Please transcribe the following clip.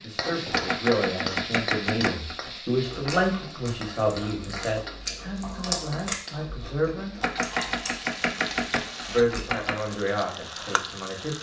This person was really at a cancer meeting. She was delighted when she saw the meat and said, "Can I come at last? My preserver?" Where's the 500 reais?